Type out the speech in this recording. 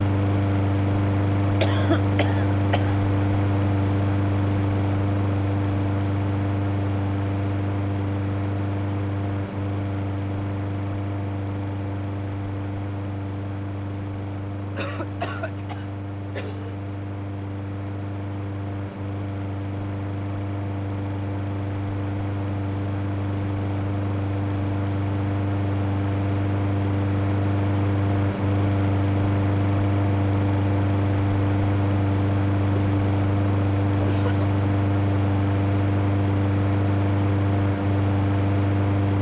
(no speech)